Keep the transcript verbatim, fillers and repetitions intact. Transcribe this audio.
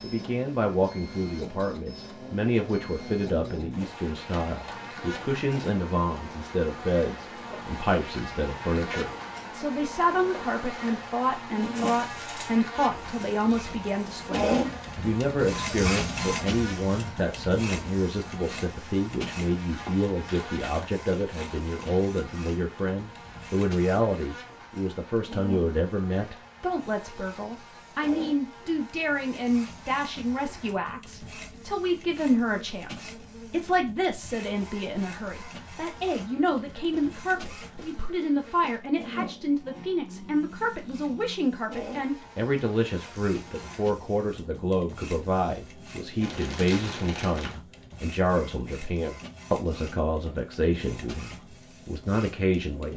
We began by walking through the apartments, many of which were fitted up in the Eastern style, with cushions and divans instead of beds, and pipes instead of furniture. So they sat on the carpet and thought and thought and thought till they almost began to sway. Have you never experienced for anyone that sudden and irresistible sympathy which made you feel as if the object of it had been your old and familiar friend, though in reality it was the first time you had ever met? Don't let's burgle. I mean, do daring and dashing rescue acts, till we've given her a chance. It's like this, said Anthea in a hurry. That egg, you know, that came in the carpet. We put it in the fire, and it hatched into the phoenix, and the carpet was a wishing carpet, and... Every delicious fruit that the four quarters of the globe could provide was heaped in vases from China and jars from Japan. Doubtless a cause of vexation to him. It was not occasioned by